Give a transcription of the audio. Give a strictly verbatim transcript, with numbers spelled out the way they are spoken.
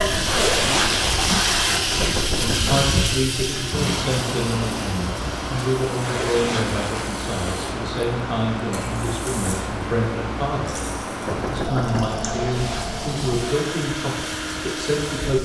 Untreated full-term discrimination due to ongoing erratic size at the same time that discrimination friendly parts. This kind of might be into a broken top that safety